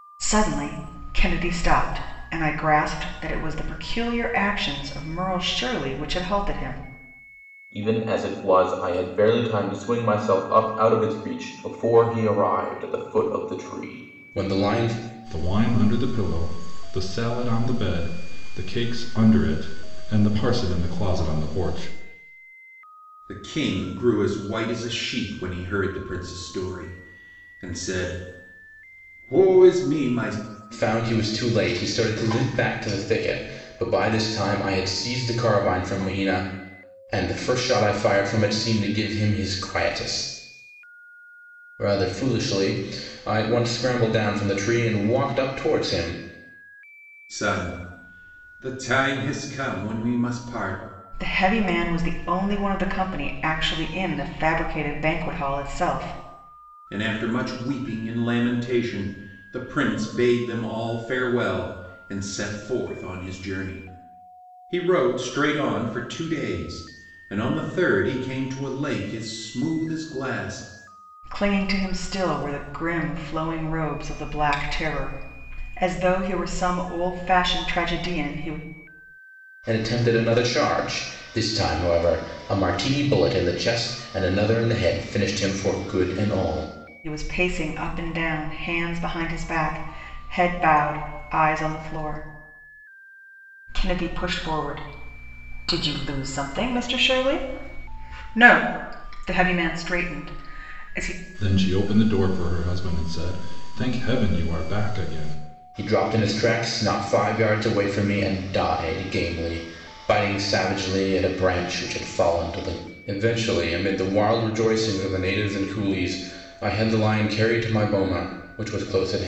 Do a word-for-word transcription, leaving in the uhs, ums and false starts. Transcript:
Suddenly Kennedy stopped, and I grasped that it was the peculiar actions of Murrell Shirley which had halted him. Even as it was, I had barely time to swing myself up out of its reach before he arrived at the foot of the tree. When the lines, the wine under the pillow, the salad on the bed, the cakes under it, and the parson in the closet on the porch. The king grew as white as a sheet when he heard the prince's story, and said, "Woe is me, my..." Found he was too late. He started to limp back to the thicket, but by this time I had seized the carbine from Mahina, and the first shot I fired from it seemed to give him his quietus. Rather foolishly, I at once scrambled down from the tree and walked up towards him. "Son, the time has come when we must part." The heavy man was the only one of the company actually in the fabricated banquet hall itself. And after much weeping and lamentation, the prince bade them all farewell and set forth on his journey. He rode straight on for two days, and on the third he came to a lake as smooth as glass. Clinging to him still were the grim, flowing robes of the Black Terror, as though he were some old-fashioned tragedian who... and attempted another charge. This time, however, a martini bullet in the chest and another in the head finished him for good and all. He was pacing up and down, hands behind his back, head bowed, eyes on the floor. Kennedy pushed forward. "Did you lose something, Mister Shirley?" "No." The heavy man straightened as he... Then she opened the door for her husband and said, "Thank heaven you are back again." He dropped in his tracks not five yards away from me and died gamely, biting savagely at a branch which had fallen to them. Eventually, amid the wild rejoicings of the natives and coolies, I had the lion carried to my boma, which was close at hand.